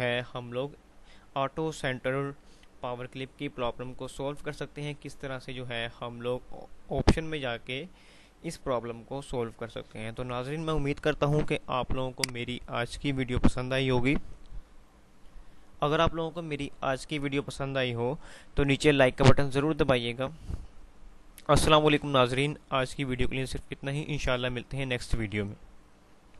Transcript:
है हम लोग ऑटो सेंटर पावर क्लिप की प्रॉब्लम को सॉल्व कर सकते हैं। किस तरह से जो है हम लोग ऑप्शन में जाके इस प्रॉब्लम को सॉल्व कर सकते हैं। तो नाज़रीन, मैं उम्मीद करता हूं कि आप लोगों को मेरी आज की वीडियो पसंद आई होगी। अगर आप लोगों को मेरी आज की वीडियो पसंद आई हो तो नीचे लाइक का बटन ज़रूर दबाइएगा। अस्सलाम वालेकुम नाज़रीन, आज की वीडियो के लिए सिर्फ इतना ही। इंशाल्लाह मिलते हैं नेक्स्ट वीडियो में।